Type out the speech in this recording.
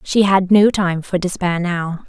She had no time for despair now.